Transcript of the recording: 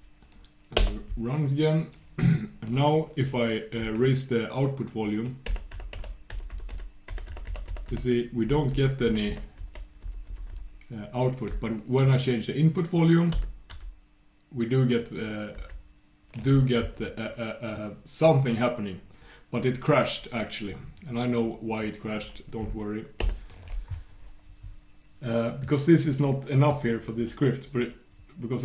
Run again. And now if I raise the output volume, you see we don't get any output, but when I change the input volume, we do get something happening. But it crashed actually, and I know why it crashed, don't worry. Because this is not enough here for this script, but because